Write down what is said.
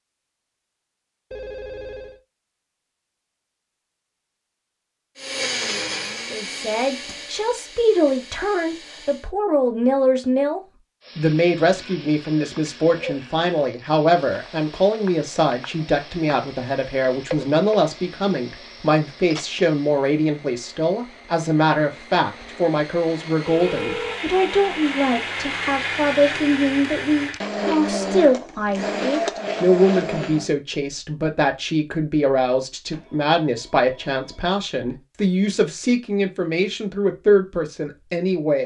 they said, shall speedily turn the poor old miller's mill. The maid rescued me from this misfortune finally. However, on calling me aside, she decked me out with a head of hair which was nonetheless becoming. My face shone more radiantly still, as a matter of fact, for my curls were golden. But I don't like to have father thinking that we are still idle. No woman could be so chaste but that she could be aroused to madness by a chance passion. The use of seeking information through a third person anyway.